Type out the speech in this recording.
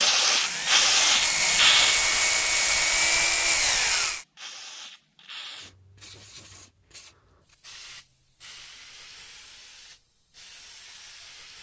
(no speech)